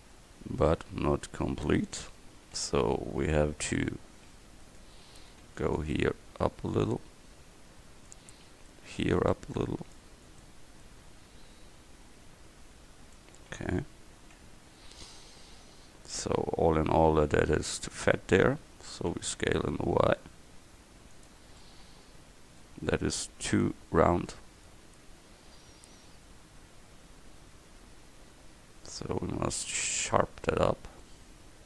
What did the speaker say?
but not complete. So we have to go here up a little, here up a little. Okay. So all in all, that is the fat there. So we scale in the Y. That is too round. So we must sharpen that up.